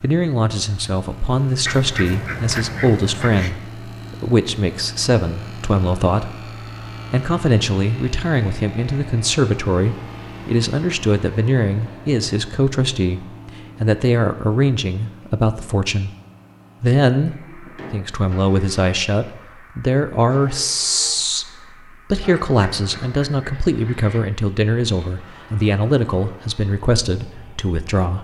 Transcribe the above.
Veneering launches himself upon this trustee as his oldest friend, which makes 7, Twemlow thought, and confidentially retiring with him into the conservatory, it is understood that Veneering is his co-trustee, and that they are arranging about the fortune. Then, thinks Twemlow with his eyes shut, there are but here collapses and does not completely recover until dinner is over, and the analytical has been requested to withdraw.